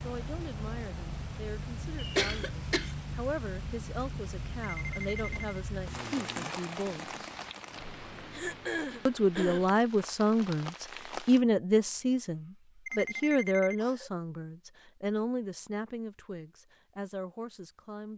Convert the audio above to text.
Though I don't admire them, they are considered valuable. However, his elk was a cow, and they don't have as nice teeth as do bulls. The woods would be alive with songbirds, even at this season. But here there are no songbirds, and only the snapping of twigs, as our horses climb